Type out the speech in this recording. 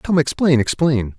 Tom, explain.